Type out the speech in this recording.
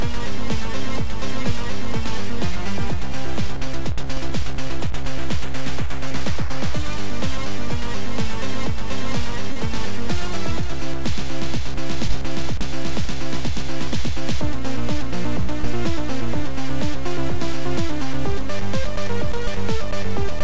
(no speech)